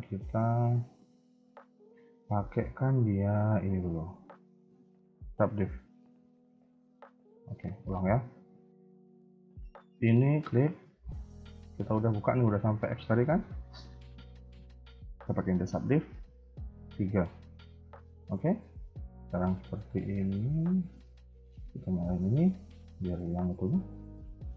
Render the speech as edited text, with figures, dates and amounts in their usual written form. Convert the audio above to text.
kita pakaikan dia ini dulu, tab div. Oke, ulang ya. Ini klik, kita udah buka nih, udah sampai X tadi kan. Kita pakai index subdiv 3. Oke, sekarang seperti ini, kita nyalain ini biar hilang itu.